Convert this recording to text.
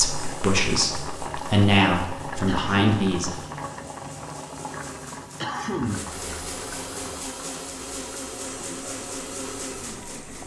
bushes, and now, from behind these,